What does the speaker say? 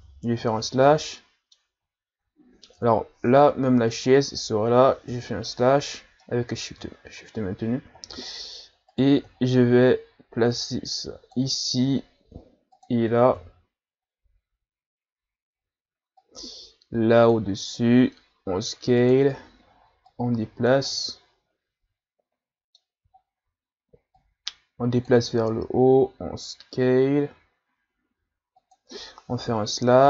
Je vais faire un slash. Alors là, même la chaise sera là. J'ai fait un slash avec shift maintenu. Et je vais placer ça ici et là. Là au-dessus, on scale, on déplace vers le haut, on scale, on fait un slash.